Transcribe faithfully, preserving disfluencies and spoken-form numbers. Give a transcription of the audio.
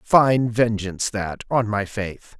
Fine vengeance that, on my faith.